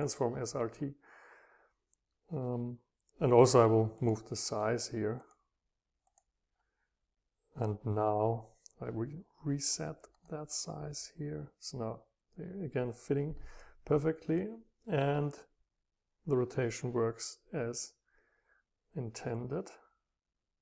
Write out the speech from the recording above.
transform SRT. And also I will move the size here. And now I reset that size here. So now they're again fitting perfectly, and the rotation works as intended.